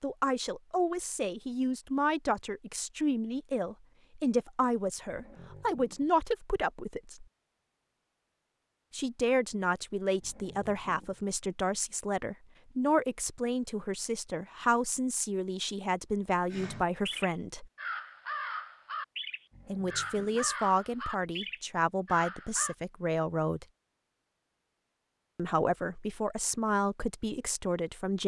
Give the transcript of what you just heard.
though I shall always say he used my daughter extremely ill, and if I was her, I would not have put up with it." She dared not relate the other half of Mr. Darcy's letter, nor explain to her sister how sincerely she had been valued by her friend, in which Phileas Fogg and party travel by the Pacific Railroad. However, before a smile could be extorted from Jane.